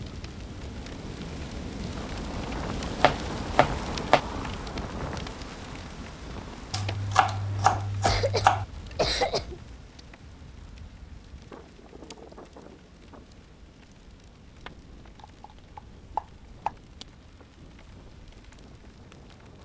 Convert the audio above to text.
(no speech)